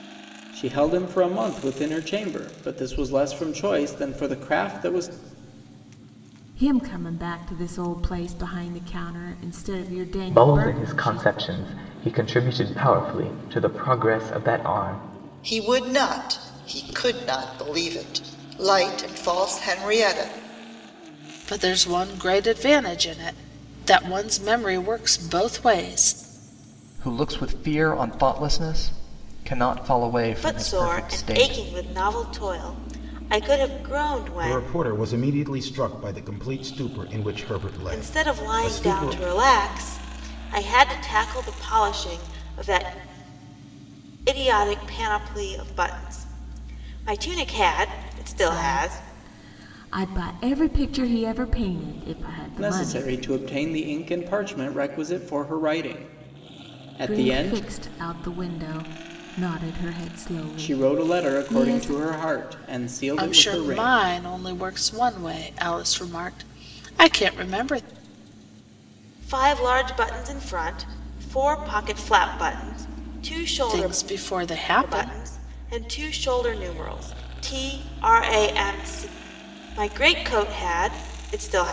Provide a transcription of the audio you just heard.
She held him for a month within her chamber, but this was less from choice than for the craft that was him coming back to this old place behind the counter instead of your Daniel Bold Burton. In his conceptions, he contributed powerfully to the progress of that arm. He would not, he could not believe it. Light and false Henrietta. But there's one great advantage in it, that one's memory works both ways. Who looks with fear on thoughtlessness cannot fall away from his perfect state. Footsore and aching with novel toil, I could have groaned when... The reporter was immediately struck by the complete stupor in which Herbert lay. Instead of lying down to relax, I had to tackle the polishing of that idiotic panoply of buttons. My tunic had, it still has... I'd buy every picture he ever painted if I had the necessary money. To obtain the ink and parchment requisite for her writing. At the end, fixed out the window, nodded her head slowly. She wrote a letter according to her heart and sealed it with her ring. I'm sure mine only works one way, Alice remarked. I can't remember. 5 large buttons in front, 4 pocket flap buttons, 2 shoulder things before they happen buttons, and 2 shoulder numerals, T-R-A-M-C. My great coat had, it still